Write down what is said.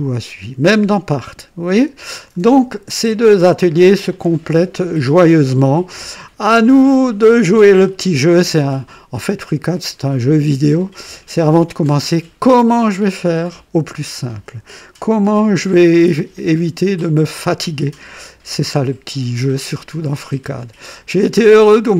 à suivre, même dans Part, vous voyez. Donc ces deux ateliers se complètent joyeusement. À nous de jouer le petit jeu. En fait, FreeCAD, c'est un jeu vidéo. C'est avant de commencer, comment je vais faire au plus simple, comment je vais éviter de me fatiguer. C'est ça le petit jeu, surtout dans FreeCAD. J'ai été heureux de